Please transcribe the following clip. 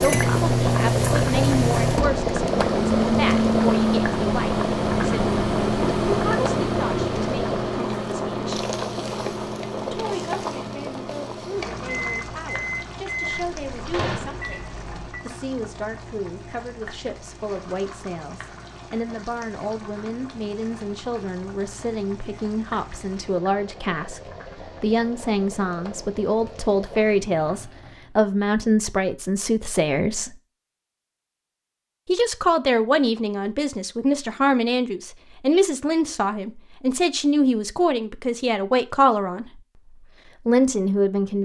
You'll probably have to put many more courses than that before you get to life, said Lily, who honestly thought she was making a complete speech. Toy government made them go through the January Tower, just to show they were doing something. The sea was dark blue, covered with ships full of white sails, and in the barn old women, maidens, and children were sitting picking hops into a large cask. The young sang songs, but the old told fairy tales of mountain sprites and soothsayers. He just called there one evening on business with Mr. Harmon Andrews, and Mrs. Lynde saw him, and said she knew he was courting because he had a white collar on. Linton, who had been